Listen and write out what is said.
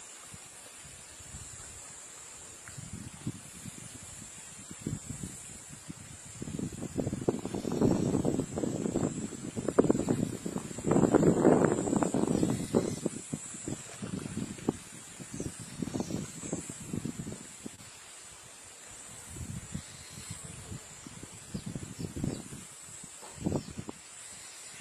(no speech)